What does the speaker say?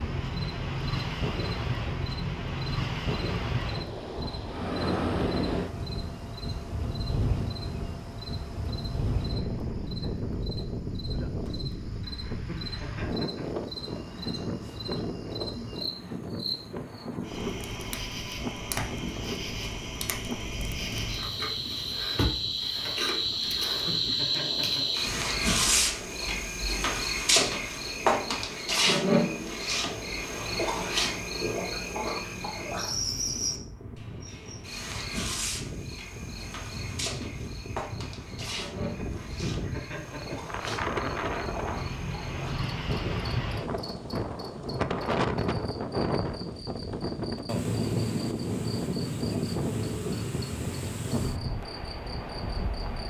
(no speech)